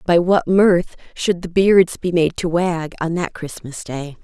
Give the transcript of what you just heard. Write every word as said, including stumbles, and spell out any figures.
By what mirth should the beards be made to wag on that Christmas day?